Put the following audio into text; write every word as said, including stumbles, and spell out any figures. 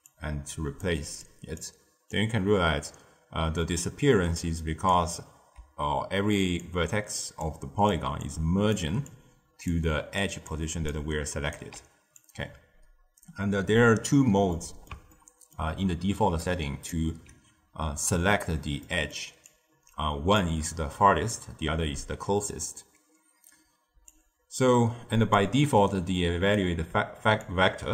and to replace it, then you can realize uh, the disappearance is because uh, every vertex of the polygon is merging to the edge position that we are selected. Okay, and uh, there are two modes uh, in the default setting to uh, select the edge. Uh, one is the farthest, the other is the closest. So, and by default, the evaluate fa fact vector